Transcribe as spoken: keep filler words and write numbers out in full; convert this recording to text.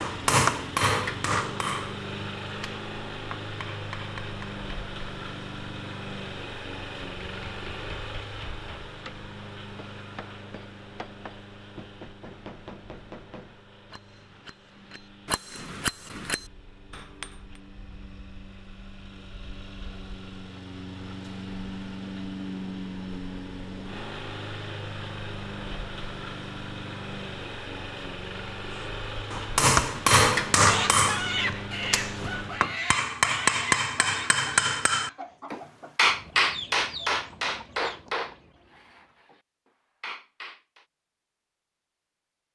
(no speech)